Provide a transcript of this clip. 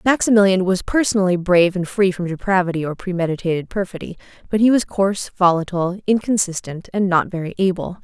Maximilian was personally brave and free from depravity or premeditated perfidy, but he was coarse, volatile, inconsistent, and not very able.